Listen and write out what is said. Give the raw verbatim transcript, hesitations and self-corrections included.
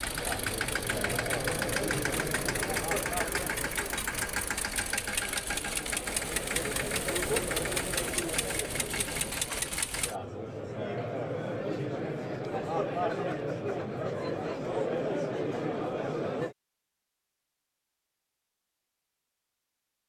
(no speech)